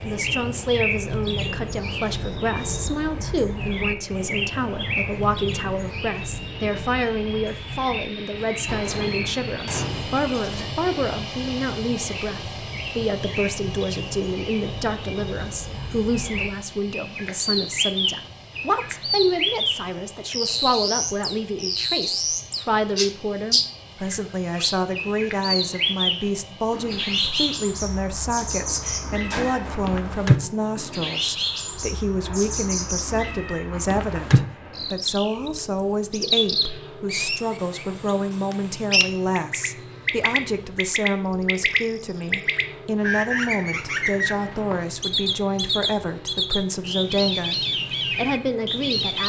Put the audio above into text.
The strong slayer of his own that cut down flesh for grass smiled too and went to his own tower, like a walking tower of brass. They are firing, we are falling, and the red skies rend and shiver us. Barbara, Barbara, we may not lose a breath. Be at the bursting doors of doom, and in the dark deliver us, who loosen the last window in the sun of sudden death. What? Then you admit, Cyrus, that she was swallowed up without leaving any trace? Cried the reporter. Presently I saw the great eyes of my beast bulging completely from their sockets and blood flowing from its nostrils. That he was weakening perceptibly was evident, but so also was the ape, whose struggles were growing momentarily less. The object of the ceremony was clear to me. In another moment Dejah Thoris would be joined forever to the Prince of Zodanga. It had been agreed that